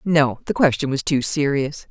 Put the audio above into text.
No, the question was too serious.